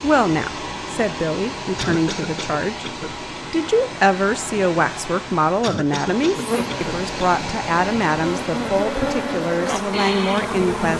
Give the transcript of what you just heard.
"Well now," said Billy, returning to the charge, "did you ever see a waxwork model of anatomy?" Papers brought to Adam Adams the full particulars of the Langmore inquest